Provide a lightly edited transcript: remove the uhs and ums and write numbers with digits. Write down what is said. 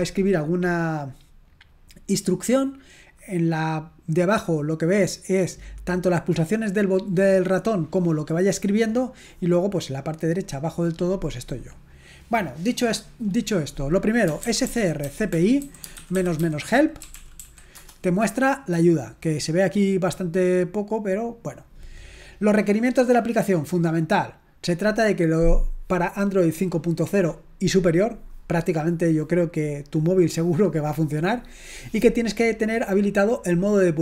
escribir alguna instrucción. En la de abajo lo que ves es tanto las pulsaciones del ratón como lo que vaya escribiendo, y luego pues en la parte derecha abajo del todo pues estoy yo. Bueno, dicho esto, lo primero, SCR CPI --help te muestra la ayuda, que se ve aquí bastante poco, pero bueno. Los requerimientos de la aplicación, fundamental. Se trata de que para Android 5.0 y superior, prácticamente yo creo que tu móvil seguro que va a funcionar, y que tienes que tener habilitado el modo de